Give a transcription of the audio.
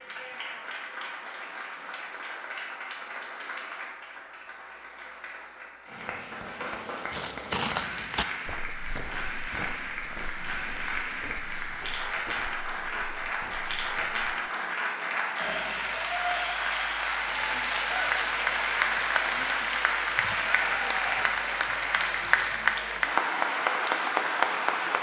(no speech)